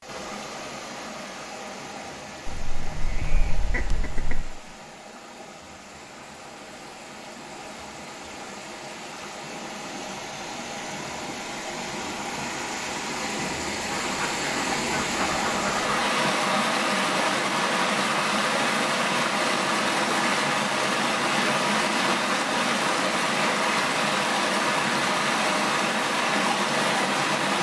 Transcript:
(no speech)